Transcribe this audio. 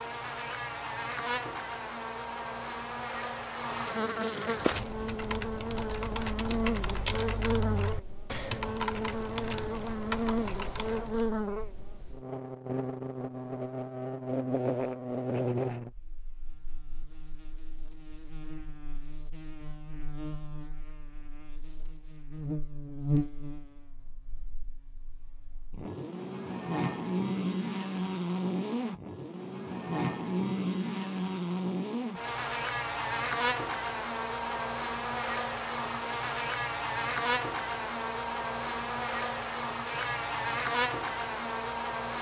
(no speech)